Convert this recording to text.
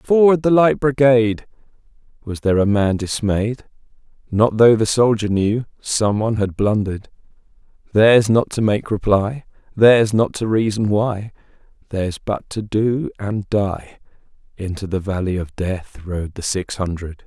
Forward the Light Brigade! Was there a man dismayed? Not though the soldier knew someone had blundered. Theirs not to make reply, theirs not to reason why, theirs but to do and die. Into the valley of death rode the 600.